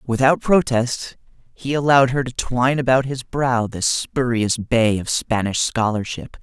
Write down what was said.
Without protest, he allowed her to twine about his brow this spurious bay of Spanish scholarship,